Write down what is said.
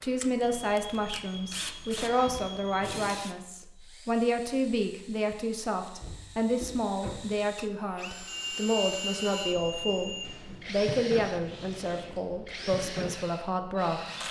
Choose middle-sized mushrooms, which are also of the right ripeness. When they are too big, they are too soft, and this small, they are too hard. The mold must not be all full. Bake in the oven and serve cold. Both spoonsful of hot broth